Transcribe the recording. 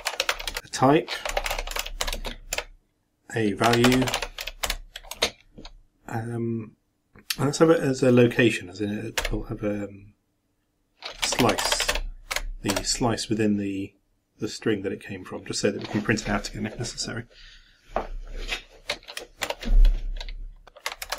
a type, a value, and let's have it as a location, as in it will have a slice, the slice within the string that it came from, just so that we can print it out again if necessary.